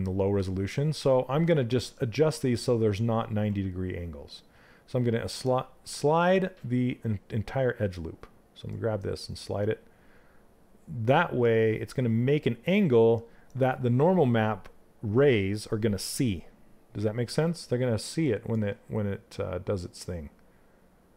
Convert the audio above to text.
the low resolution. So I'm going to just adjust these so there's not 90-degree angles. So I'm going to slide the entire edge loop. So I'm going to grab this and slide it. That way it's going to make an angle that the normal map rays are going to see. Does that make sense? They're going to see it when it does its thing.